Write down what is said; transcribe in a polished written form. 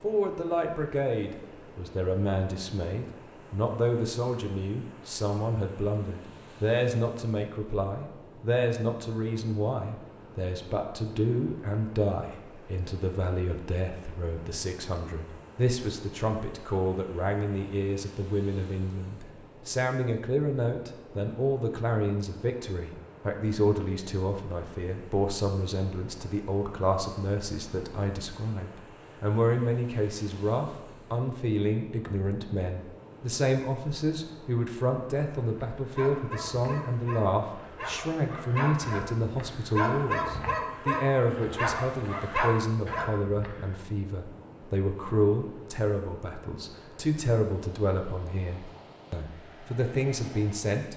Forward the Light Brigade! Was there a man dismayed? Not though the soldier knew someone had blundered. Theirs not to make reply, theirs not to reason why, theirs but to do and die. Into the valley of death rode the 600. This was the trumpet call that rang in the ears of the women of England, sounding a clearer note than all the clarions of victory. Like these orderlies too often, I fear, bore some resemblance to the old class of nurses that I described, and were in many cases rough, unfeeling, ignorant men. The same officers who would front death on the battlefield with a song and a laugh shrank from meeting it in the hospital wards, the air of which was heavy with the poison of cholera and fever. They were cruel, terrible battles, too terrible to dwell upon here. For the things had been sent,